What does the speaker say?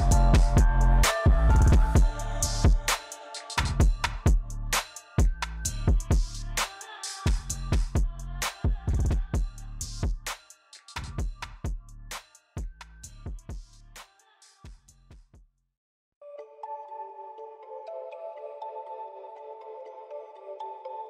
(no speech)